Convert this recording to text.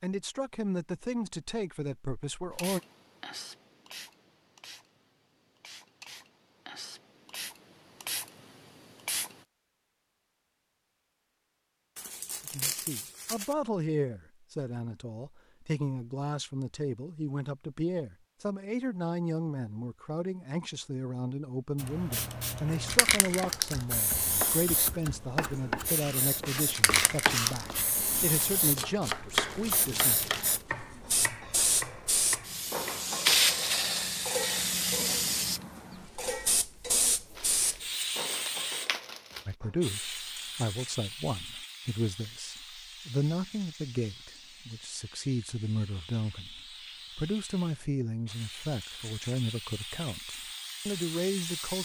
and it struck him that the things to take for that purpose were all... A bottle here, said Anatole. Taking a glass from the table, he went up to Pierre. Some 8 or 9 young men were crowding anxiously around an open window, and they struck on a rock somewhere. At great expense, the husband had put out an expedition to fetch him back. It had certainly jumped or squeaked or something. I produced, I will cite one. It was this. The knocking at the gate, which succeeds to the murder of Duncan, produced in my feelings an effect for which I never could account. I wanted to raise the culture